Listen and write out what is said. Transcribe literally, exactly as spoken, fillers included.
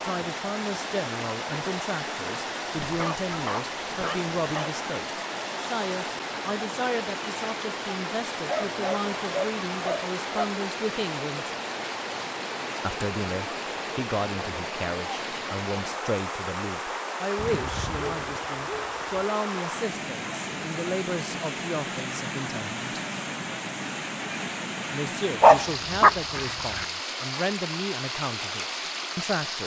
private farmers general and contractors who during ten years have been robbing the state. Sire, I desire that this office be invested with the right of reading the correspondence with England. After dinner, he got into his carriage and went straight to the Louvre. I wish, Your Majesty, to allow me assistance in the labors of the office of interment. Monsieur, you shall have the correspondence and render me an account of it. Contractor